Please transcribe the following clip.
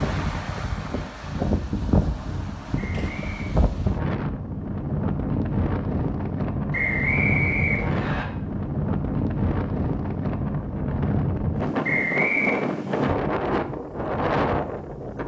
(no speech)